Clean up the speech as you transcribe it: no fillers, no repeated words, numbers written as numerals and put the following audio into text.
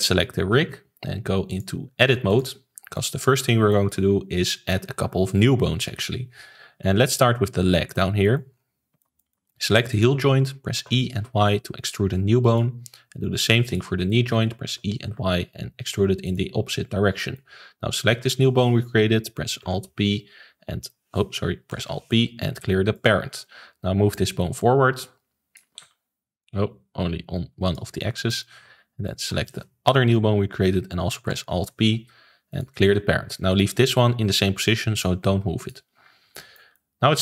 select the rig and go into edit mode, because the first thing we're going to do is add a couple of new bones actually. And let's start with the leg down here. Select the heel joint, press E and Y to extrude a new bone. And do the same thing for the knee joint, press E and Y and extrude it in the opposite direction. Now select this new bone we created, press Alt P and, press Alt P and clear the parent. Now move this bone forward. Oh, only on one of the axes. And then select the other new bone we created and also press Alt P and clear the parent. Now leave this one in the same position, so don't move it.